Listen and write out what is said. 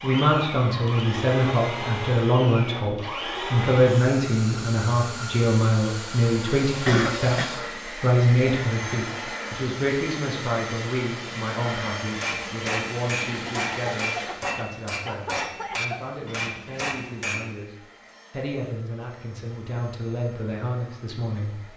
We marched until nearly 7 o'clock after a long lunch halt and covered 19.5 geo-mile, nearly 23 steps, rising 800 feet. It was greatly to my surprise when we, my home party, with a 1, 2, 3 together, started our trek. When we found it running fairly easily behind us, Eddie Evans and Atkinson were down to the length of their harness this morning.